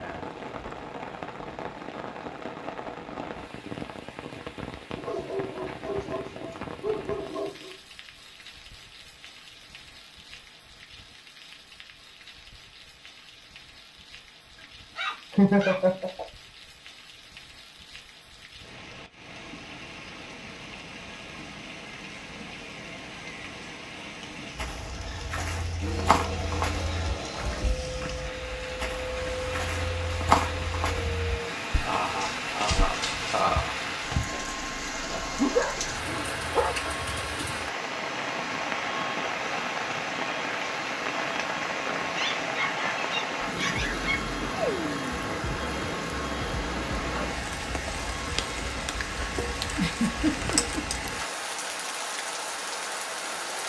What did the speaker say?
(no speech)